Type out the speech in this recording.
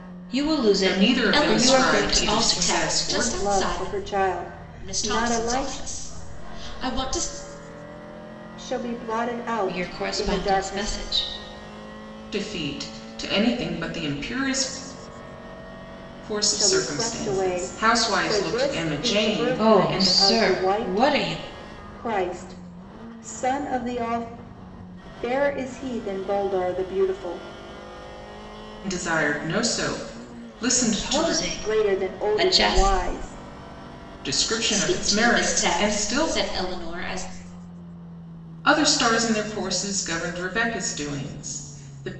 You will lose it, neither of them ascribed either success or just love for her child. Miss Thompson's office. I want to... Shall be blotted out. Your correspondent's message. Defeat to anything but the imperious force of circumstances. Housewives looked at Emma Jane. Oh, sir, what are you? Christ, son of the all. Fairer is he than Boldar the beautiful. Desired no soap. Listened to greater than old and wise. Description of its merits, and still said Eleanor as other stars in their courses governed Rebecca's doings. The